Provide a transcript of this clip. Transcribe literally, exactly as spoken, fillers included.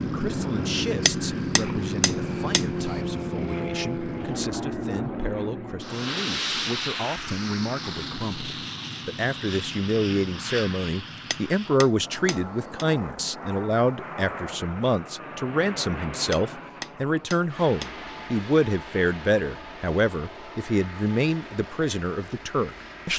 Crystalline schists, representing the finer types of foliation, consist of thin, parallel crystalline leaves, which are often remarkably crumpled. But after this humiliating ceremony, the emperor was treated with kindness and allowed, after some months, to ransom himself and return home. He would have fared better, however, if he had remained the prisoner of the Turk.